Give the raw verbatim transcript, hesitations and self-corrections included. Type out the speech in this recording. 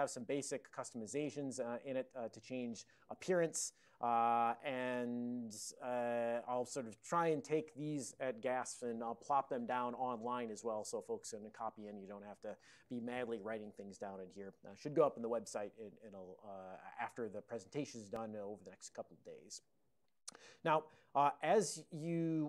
have some basic customizations uh, in it uh, to change appearance, uh, and uh, I'll sort of try and take these at GASP and I'll plop them down online as well, so folks can copy in. You don't have to be madly writing things down in here. Uh, should go up on the website in, in a, uh, after the presentation is done over the next couple of days. Now, uh, as you